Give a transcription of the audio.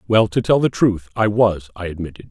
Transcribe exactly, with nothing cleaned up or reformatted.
Well, to tell the truth, I was, I admitted.